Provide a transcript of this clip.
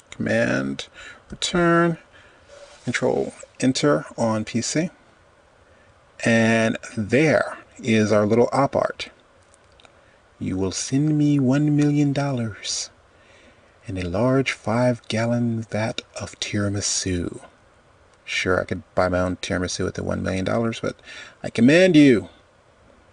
Command return, Control Enter on PC, and there is our little op art. You will send me $1 million and a large 5-gallon vat of tiramisu. Sure, I could buy my own tiramisu at the $1 million, but I command you